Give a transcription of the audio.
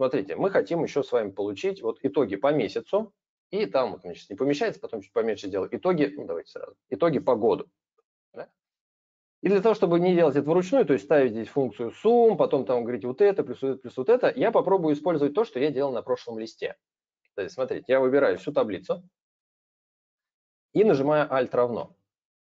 Смотрите, мы хотим еще с вами получить вот итоги по месяцу, и там вот, значит, не помещается, потом чуть поменьше сделаю. Итоги, ну давайте сразу, итоги по году. Да? И для того, чтобы не делать это вручную, то есть ставить здесь функцию сумм, потом там говорить вот это, плюс вот это, я попробую использовать то, что я делал на прошлом листе. То есть, смотрите, я выбираю всю таблицу и нажимаю Alt равно.